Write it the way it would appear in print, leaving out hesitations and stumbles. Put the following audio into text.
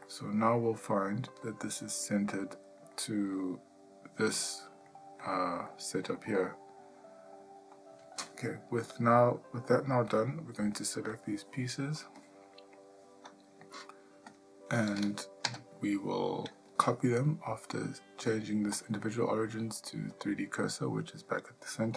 So now we'll find that this is centered to this setup here. Okay, with that now done, we're going to select these pieces and we will copy them after changing this individual origins to 3D cursor, which is back at the center.